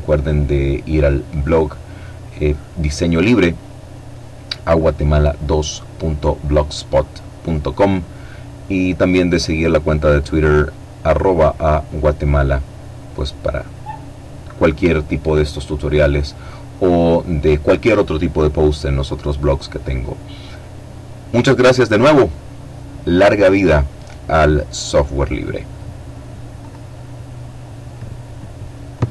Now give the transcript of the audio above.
Recuerden de ir al blog Diseño Libre a guatemala2.blogspot.com y también de seguir la cuenta de Twitter @aguatemala, pues para cualquier tipo de estos tutoriales o de cualquier otro tipo de post en los otros blogs que tengo. Muchas gracias de nuevo. Larga vida al software libre.